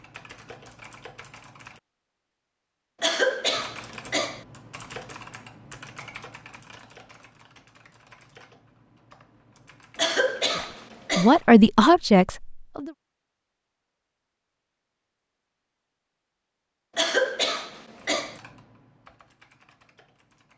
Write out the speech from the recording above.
What are the objects of the